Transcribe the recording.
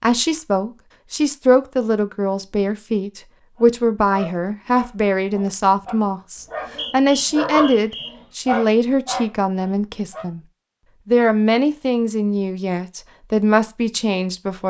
As she spoke, she stroked the little girl's bare feet, which were by her, half buried in the soft moss, and as she ended, she laid her cheek on them and kissed them. "There are many things in you yet that must be changed before